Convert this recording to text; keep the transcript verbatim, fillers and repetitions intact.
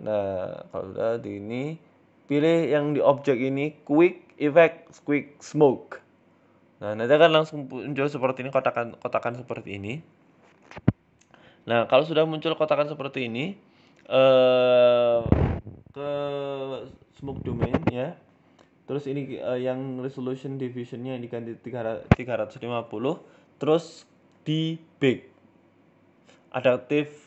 Nah, kalau udah di ini, pilih yang di objek ini, quick effect, quick smoke. Nah, nanti akan langsung muncul seperti ini, kotakan kotakan seperti ini. Nah, kalau sudah muncul kotakan seperti ini, eh, ke smoke domain ya. Terus ini uh, yang resolution divisionnya diganti tiga ratus lima puluh. Terus di big adaptive